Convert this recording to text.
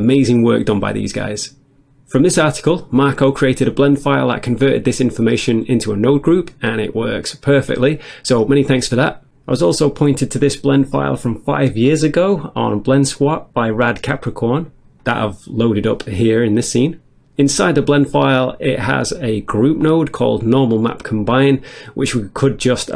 Amazing work done by these guys. From this article, Marco created a blend file that converted this information into a node group, and it works perfectly. So many thanks for that. I was also pointed to this blend file from 5 years ago on Blend Swap by Rad Capricorn that I've loaded up here in this scene. Inside the blend file, it has a group node called normal map combine, which we could just